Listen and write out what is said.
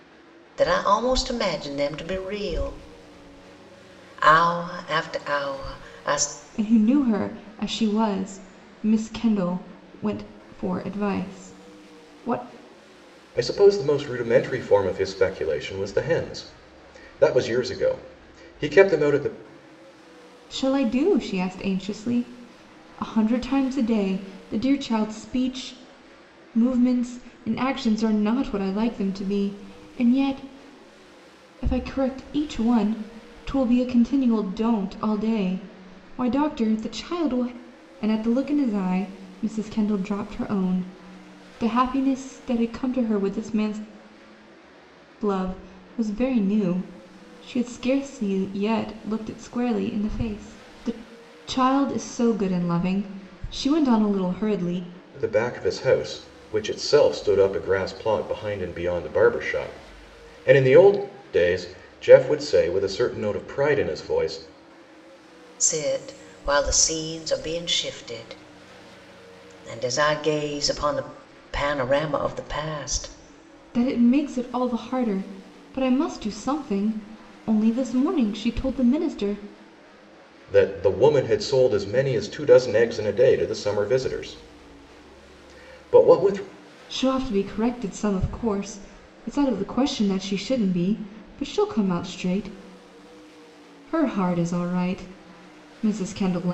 that I almost imagine them to be real. Hour after hour, and who knew her as she was, Miss Kendall went for advice. What? I suppose the most rudimentary form of his speculation was the hens. That was years ago. He kept them out at the... Shall I do? She asked anxiously. 100 times a day, the dear child's speech, movements, and actions are not what I like them to be, and yet, if I correct each one, 'twill be a continual don't all day. Why, doctor, the child will... And at the look in his eye, Mrs. Kendall dropped her own. The happiness that had come to her with this man's love was very new. She had scarcely yet looked it squarely in the face. The child is so good and loving, she went on a little hurriedly. The back of his house, which itself stood up a grass plot behind and beyond the barber shop. And in the old days, Jeff would say with a certain note of pride in his voice, "Sit while the scenes are being shifted." And as I gaze upon the panorama of the past, that it makes it all the harder. But I must do something. Only this morning she told the minister that the woman had sold as many as 24 eggs in a day to the summer visitors. But what with... She'll have to be corrected some, of course. It's out of the question that she shouldn't be, but she'll come out straight. Her heart is all right. Mrs. Kendall